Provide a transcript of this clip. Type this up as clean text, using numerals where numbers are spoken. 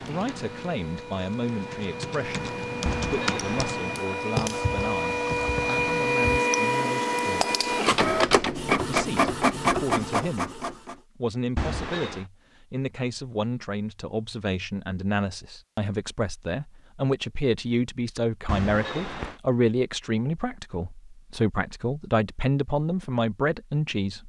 The writer claimed by a momentary expression, a twitch of a muscle or a glance of an eye, that on the man's innermost thought. Deceit, according to him, was an impossibility in the case of one trained to observation and analysis. I have expressed there, and which appear to you to be so chimerical, are really extremely practical. So practical that I depend upon them for my bread and cheese.